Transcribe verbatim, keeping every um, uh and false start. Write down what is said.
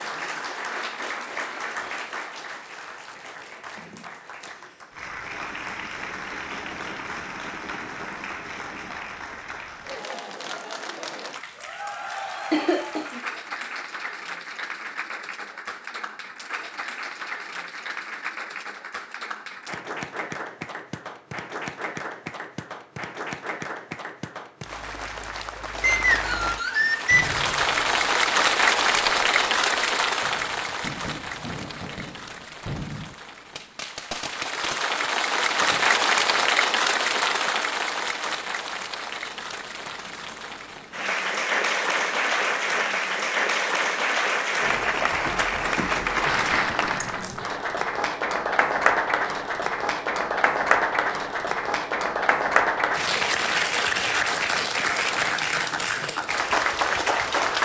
(no speech)